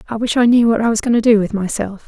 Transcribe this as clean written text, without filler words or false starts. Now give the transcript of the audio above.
I wish I knew what I was going to do with myself.